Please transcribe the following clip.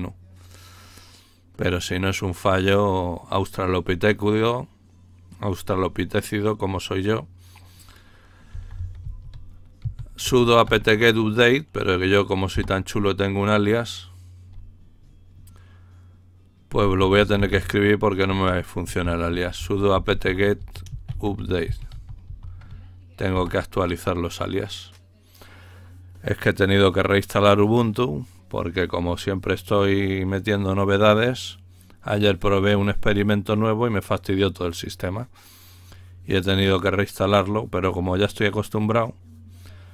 no. Pero si no es un fallo australopithecus, como soy yo. Sudo apt-get update, pero que yo como soy tan chulo tengo un alias. Pues lo voy a tener que escribir porque no me funciona el alias. Sudo apt-get update. Tengo que actualizar los alias. Es que he tenido que reinstalar Ubuntu porque como siempre estoy metiendo novedades, ayer probé un experimento nuevo y me fastidió todo el sistema. Y he tenido que reinstalarlo, pero como ya estoy acostumbrado,